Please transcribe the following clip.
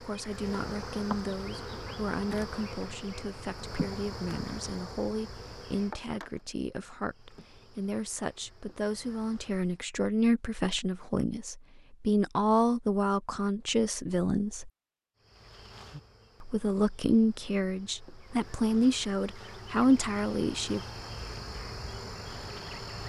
Of course, I do not reckon those who are under a compulsion to affect purity of manners and a holy integrity of heart, and they are such, but those who volunteer an extraordinary profession of holiness, being all the while conscious villains, with a look and carriage that plainly showed how entirely she